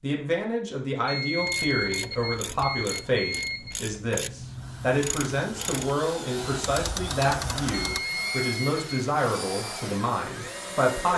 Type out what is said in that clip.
The advantage of the ideal theory over the popular faith is this, that it presents the world in precisely that view which is most desirable to the mind. By